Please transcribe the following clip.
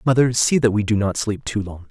Mother, see that we do not sleep too long.